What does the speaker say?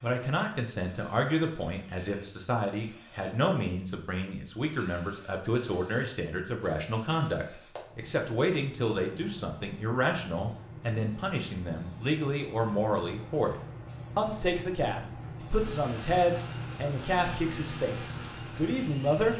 But I cannot consent to argue the point as if society had no means of bringing its weaker members up to its ordinary standards of rational conduct, except waiting till they do something irrational and then punishing them legally or morally for it. Hans takes the calf, puts it on his head, and the calf kicks his face. "Good evening, Mother."